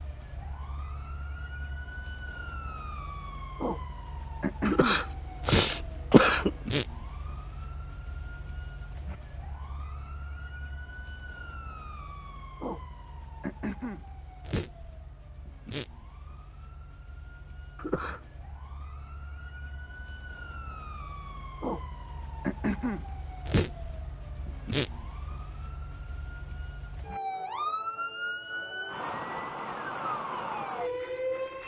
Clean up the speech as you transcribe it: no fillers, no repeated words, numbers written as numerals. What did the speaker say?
(no speech)